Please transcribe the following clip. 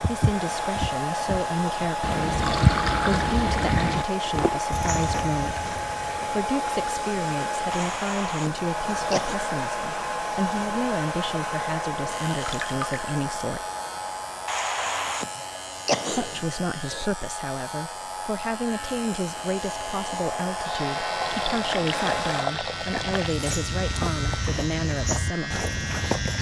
His indiscretion, so uncharacteristic, was due to the agitation of a surprised moment. For Duke's experience had inclined him to a peaceful pessimism, and he had no ambition for hazardous undertakings of any sort. Such was not his purpose, however, for having attained his greatest possible altitude, he partially sat down and elevated his right arm after the manner of a semaphore.